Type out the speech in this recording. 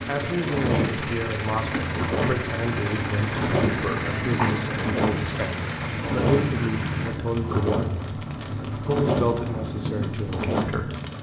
After his enrollment here at Moscow, Albert signed the agreement to transfer a business as he told his family. But Anatoly Kudryavtsev only felt it necessary to encounter